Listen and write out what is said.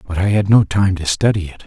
but I had no time to study it.